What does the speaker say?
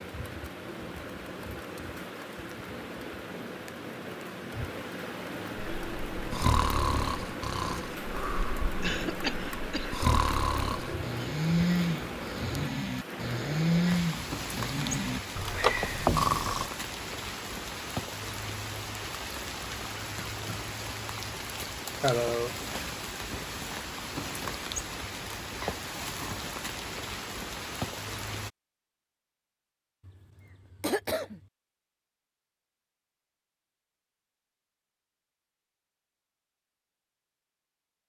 Hello.